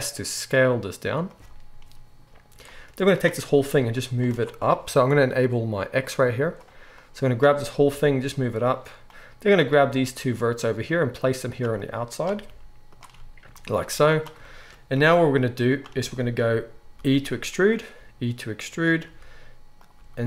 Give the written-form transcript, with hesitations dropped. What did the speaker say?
to scale this down. Then I'm going to take this whole thing and just move it up. So I'm going to enable my X-ray here. So I'm going to grab this whole thing, just move it up. Then I'm going to grab these two verts over here and place them here on the outside, like so. And now what we're going to do is we're going to go E to extrude, and